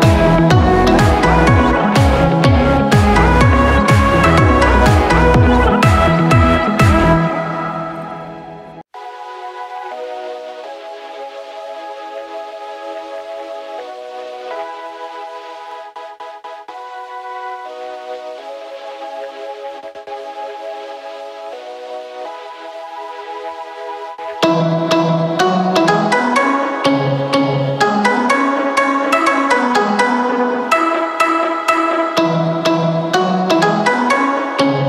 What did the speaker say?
(no speech)